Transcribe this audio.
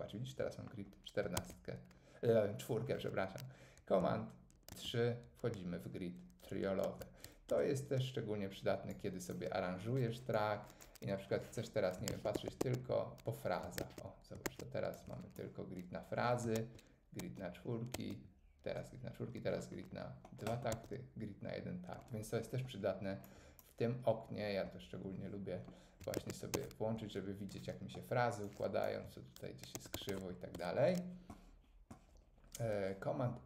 Patrz, widzisz, teraz mam grid 14. 4, przepraszam. Command 3, wchodzimy w grid triolowy. To jest też szczególnie przydatne, kiedy sobie aranżujesz track i na przykład chcesz teraz, nie wiem, patrzeć tylko po frazach. O, zobacz, to teraz mamy tylko grid na frazy, grid na 4, teraz grid na 4, teraz grid na 2 takty, grid na 1 takt. Więc to jest też przydatne w tym oknie. Ja to szczególnie lubię właśnie sobie włączyć, żeby widzieć, jak mi się frazy układają, co tutaj gdzieś jest krzywo i tak dalej. Command